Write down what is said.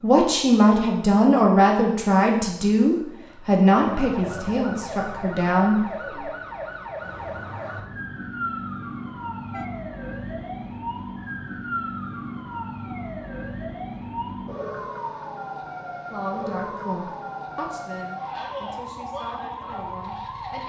What she might have done, or rather tried to do, had not Peggy's tail struck her down. Long dark cold watched them until she saw their tail one, and